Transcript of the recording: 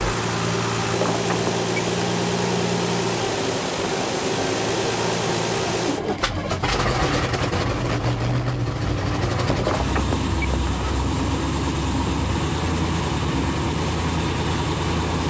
(no speech)